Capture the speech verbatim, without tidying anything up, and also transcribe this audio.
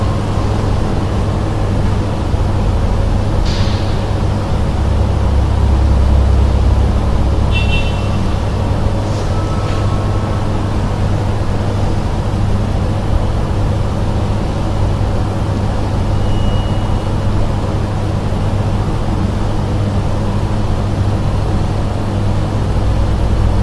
(no speech)